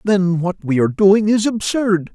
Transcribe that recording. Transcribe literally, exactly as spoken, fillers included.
then what we are doing is absurd.